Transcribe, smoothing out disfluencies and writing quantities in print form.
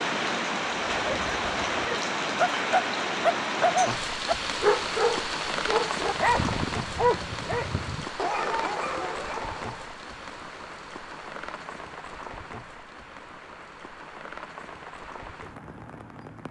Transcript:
(no speech)